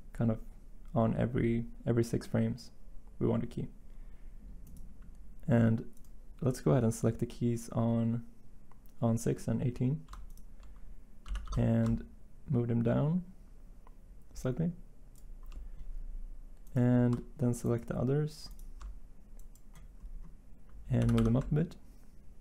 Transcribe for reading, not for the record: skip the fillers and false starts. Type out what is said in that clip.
kind of on every 6 frames we want a key. And let's go ahead and select the keys on 6 and 18 and move them down slightly, and then select the others and move them up a bit.